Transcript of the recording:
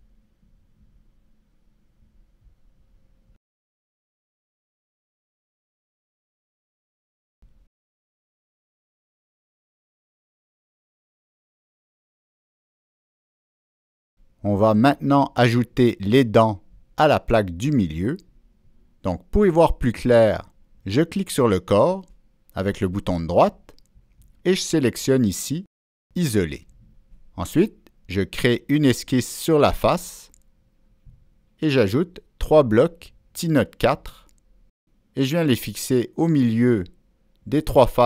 On va maintenant ajouter les dents à la plaque du milieu. Donc, pour y voir plus clair, je clique sur le corps avec le bouton de droite et je sélectionne ici « Isoler ». Ensuite, je crée une esquisse sur la face et j'ajoute 3 blocs T-Note 4 et je viens les fixer au milieu des 3 faces